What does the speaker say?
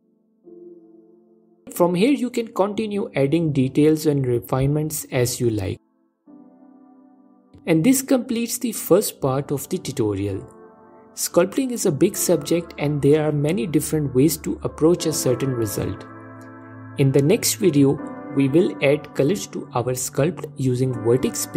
From here you can continue adding details and refinements as you like. And this completes the first part of the tutorial. Sculpting is a big subject and there are many different ways to approach a certain result. In the next video, we will add colors to our sculpt using vertex